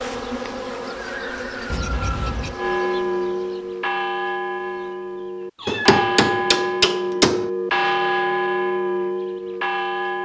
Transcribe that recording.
(no speech)